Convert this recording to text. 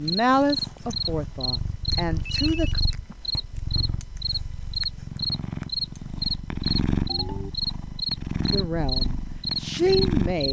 malice aforethought, and to the realm she made